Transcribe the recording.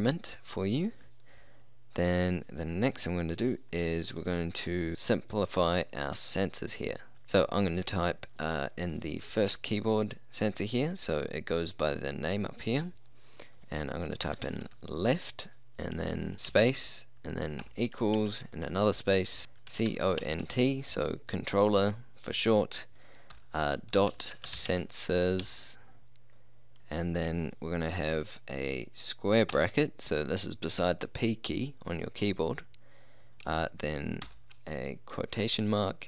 meant for you. Then the next thing I'm going to do is we're going to simplify our sensors here. So I'm going to type in the first keyboard sensor here, so it goes by the name up here, and I'm going to type in left and then space and then equals and another space CONT, so controller for short, dot sensors, and then we're going to have a square bracket, so this is beside the P key on your keyboard, then a quotation mark,